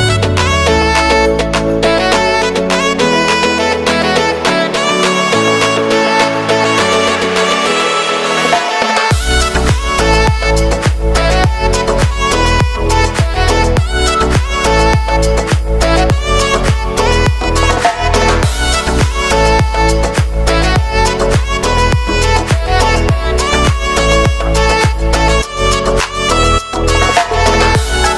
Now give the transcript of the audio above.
(no speech)